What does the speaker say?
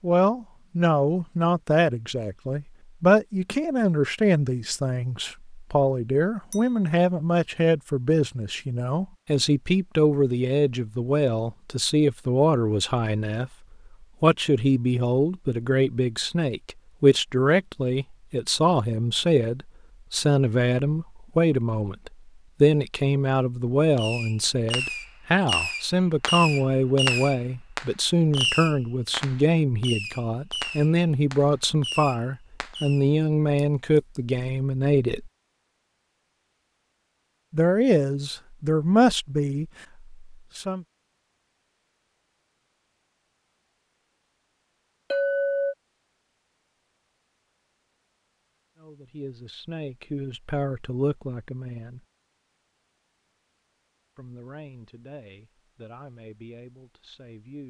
Well, no, not that exactly. But you can't understand these things, Polly dear. Women haven't much head for business, you know. As he peeped over the edge of the well to see if the water was high enough, what should he behold but a great big snake, which directly it saw him said, "Son of Adam, wait a moment." Then it came out of the well and said, "How?" Simba Kongway went away, but soon returned with some game he had caught, and then he brought some fire, and the young man cooked the game and ate it. There must be some know that he is a snake who has power to look like a man. From the rain today, that I may be able to save you.